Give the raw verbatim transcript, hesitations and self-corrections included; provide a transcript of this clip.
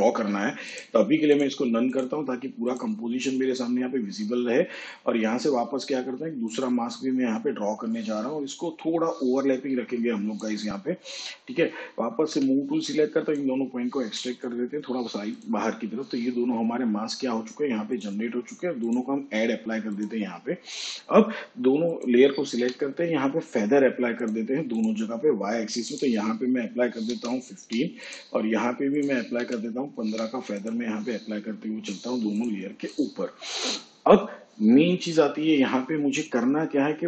Draw करना है। तो अभी के लिए मैं इसको नन करता हूं ताकि पूरा कंपोजिशन मेरे सामने यहाँ पे विजिबल रहे। और यहाँ से वापस क्या करते हैं, दूसरा मास्क भी मैं यहाँ पे ड्रॉ करने जा रहा हूँ। इसको थोड़ा ओवरलैपिंग रखेंगे हम लोग गाइस यहाँ पे, ठीक है। वापस से मूव टूल सिलेक्ट करते हैं, इन दोनों पॉइंट को एक्सट्रैक्ट कर देते हैं थोड़ा साइड बाहर की तरफ। तो ये दोनों हमारे मास्क क्या हो चुके हैं, यहाँ पे जनरेट हो चुके हैं। दोनों को हम एड अप्लाई कर देते हैं यहाँ पे। अब दोनों लेयर को सिलेक्ट करते हैं, यहाँ पे फेदर अप्लाई कर देते हैं दोनों जगह पे वाई एक्सिस में। तो यहाँ पे मैं अप्लाई कर देता हूँ फिफ्टीन और यहाँ पे भी मैं अप्लाई कर देता हूँ पंद्रह का फेदर में यहाँ पे अप्लाई करते हुए चलता हूँ दोनों लेयर के ऊपर। अब मेन चीज आती है यहाँ पे मुझे करना क्या है कि